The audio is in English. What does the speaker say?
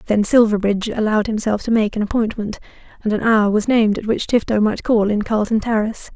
Then Silverbridge allowed himself to make an appointment, and an hour was named at which Tifto might call in Carlton Terrace.